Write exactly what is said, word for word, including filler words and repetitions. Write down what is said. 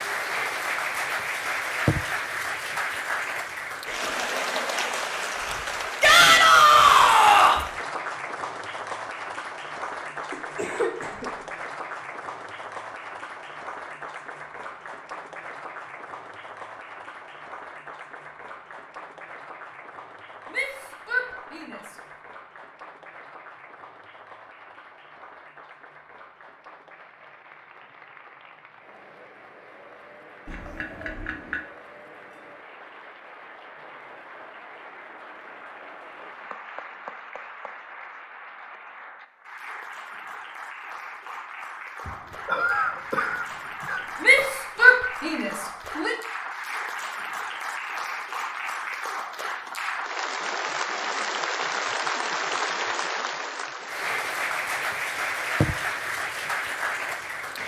Penis. Click.